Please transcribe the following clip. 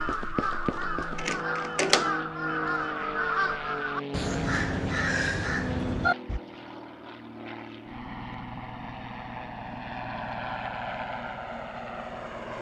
(no speech)